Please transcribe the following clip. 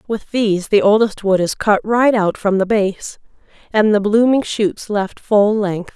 With these, the oldest wood is cut right out from the base, and the blooming shoots left full length.